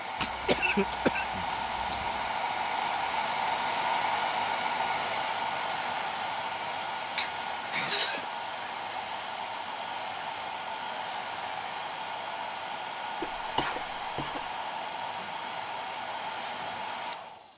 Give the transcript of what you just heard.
(no speech)